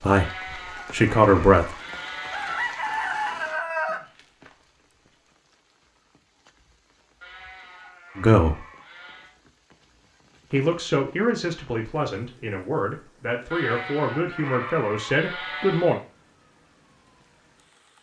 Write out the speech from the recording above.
She caught her breath. Go. He looked so irresistibly pleasant, in a word, that 3 or 4 good-humored fellows said, "Good morning."